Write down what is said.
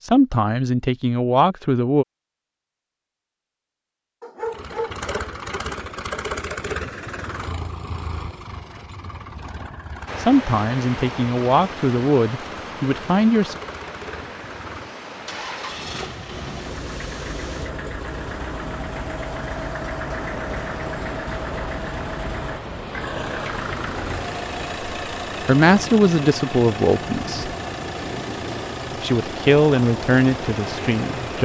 sometimes in taking a walk through the woods. Sometimes in taking a walk through the wood, you would find yourself Her master was a disciple of Woefulness. She would kill and return it to the stream.